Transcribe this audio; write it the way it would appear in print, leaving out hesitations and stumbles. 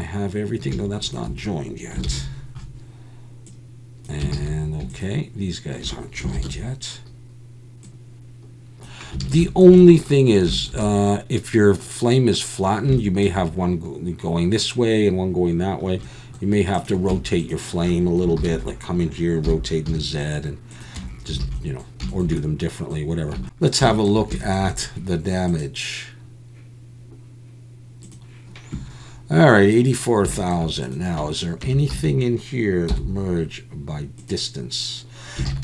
I have everything, though that's not joined yet. And okay, these guys aren't joined yet. The only thing is, if your flame is flattened, you may have one going this way and one going that way. You may have to rotate your flame a little bit, like come in here, rotating the Z, and just, you know, or do them differently, whatever. Let's have a look at the damage. All right, 84,000. Now, is there anything in here merge by distance?